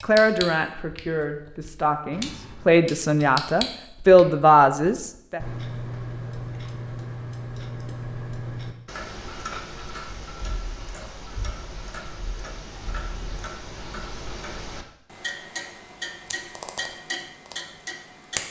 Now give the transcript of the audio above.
Clara Durrant procured the stockings, played the sonata, filled the vases.